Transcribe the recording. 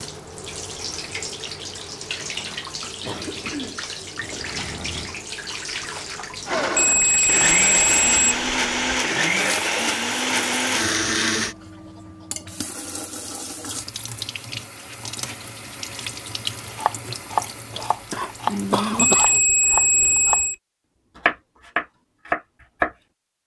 (no speech)